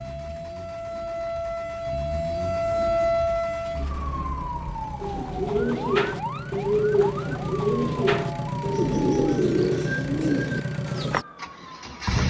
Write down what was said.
(no speech)